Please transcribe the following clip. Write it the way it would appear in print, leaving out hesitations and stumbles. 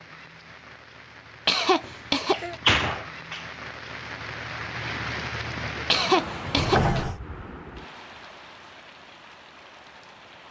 (no speech)